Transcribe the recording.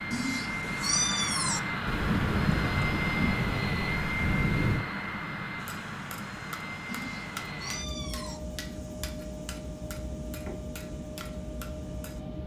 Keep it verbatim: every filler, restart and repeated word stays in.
(no speech)